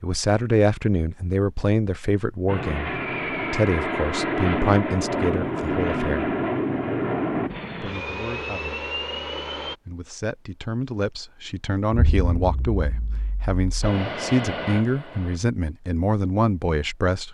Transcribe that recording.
It was Saturday afternoon, and they were playing their favorite war game, Teddy, of course, being prime instigator of the whole affair. But with the word of it, and with set, determined lips, she turned on her heel and walked away, having sown seeds of anger and resentment in more than one boyish breast